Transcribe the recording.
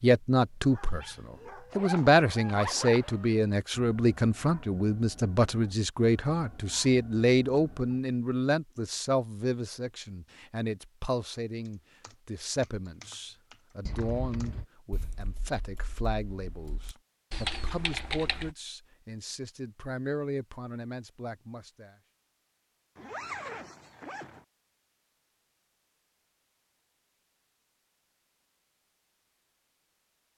yet not too personal. It was embarrassing, I say, to be inexorably confronted with Mr. Butteridge's great heart, to see it laid open in relentless self-vivisection and its pulsating decepiments adorned with emphatic flag labels. The published portraits insisted primarily upon an immense black mustache.